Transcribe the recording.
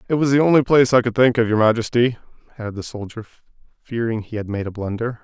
It was the only place I could think of, Your Majesty, added the soldier, fearing he had made a blunder.